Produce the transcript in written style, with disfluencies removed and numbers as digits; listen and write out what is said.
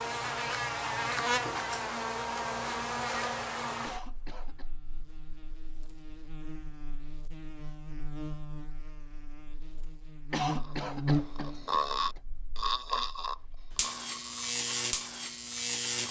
(no speech)